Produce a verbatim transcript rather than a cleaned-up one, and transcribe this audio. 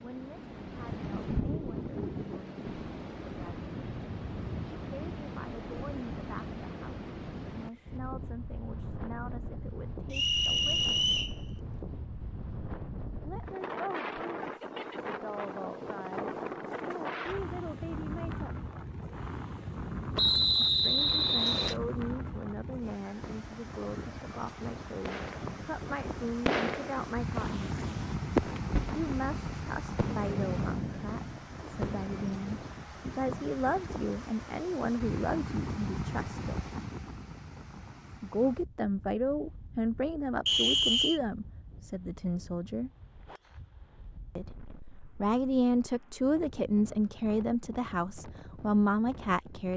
When Missus had held any wonder this morning, she carried me by a door near the back of the house, and I smelled something which smelled as if it would taste delicious. Let her go, please, the doll cried. Oh, you little baby mice up. A stranger friend showed me to another man into the door to took off my clothes, cut my seams, and took out my cotton. You must trust Fido, Muskrat, said Raggedy Ann, because he loves you, and anyone who loves you can be trusted. Go get them, Fido, and bring them up so we can see them, said the tin soldier. Raggedy Ann took two of the kittens and carried them to the house, while Mama Cat carried